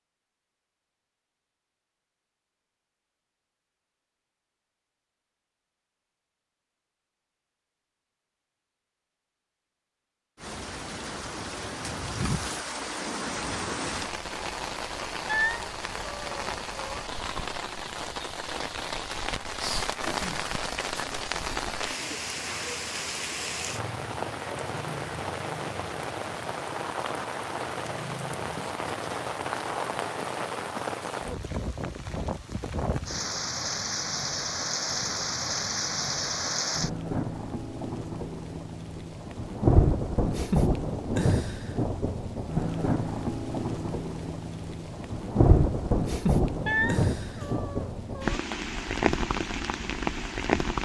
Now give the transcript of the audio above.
(no speech)